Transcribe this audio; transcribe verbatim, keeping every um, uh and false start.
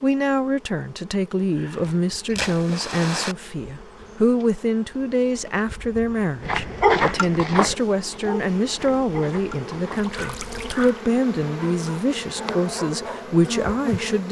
We now return to take leave of Mister Jones and Sophia, who within two days after their marriage attended Mister Western and Mister Allworthy into the country, to abandon these vicious courses which I should